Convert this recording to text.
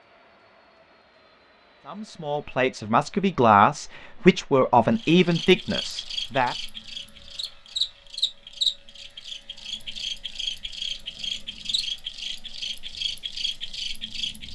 Some small plates of Muscovy glass, which were of an even thickness, that